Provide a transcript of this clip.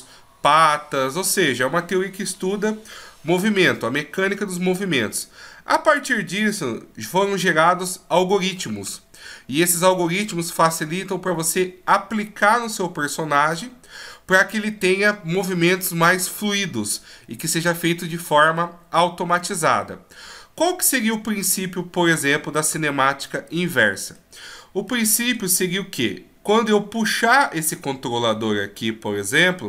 patas, ou seja, é uma teoria que estuda movimento, a mecânica dos movimentos. A partir disso, foram gerados algoritmos. E esses algoritmos facilitam para você aplicar no seu personagem para que ele tenha movimentos mais fluidos e que seja feito de forma automatizada. Qual que seria o princípio, por exemplo, da cinemática inversa? O princípio seria o quê? Quando eu puxar esse controlador aqui, por exemplo,